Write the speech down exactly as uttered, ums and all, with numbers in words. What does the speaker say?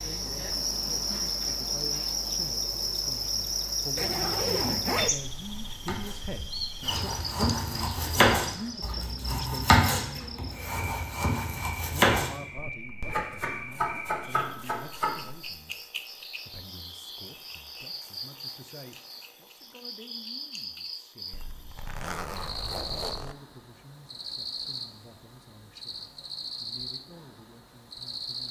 For what reason their huge, hideous heads shot through the cracks which they made. Our party wasn't for them to be much consideration. The penguins squawked and ducked as much as to say, "What's it gonna do, you silly animals?" All the provisions except some bottles are ashore, and nearly all the working party